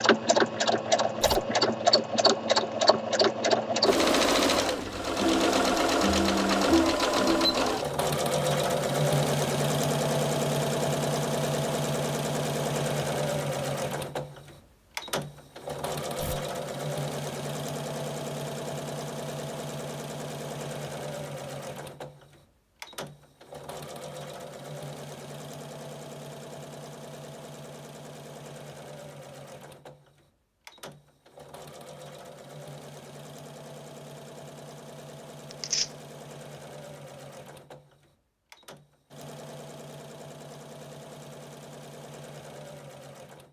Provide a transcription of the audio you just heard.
(no speech)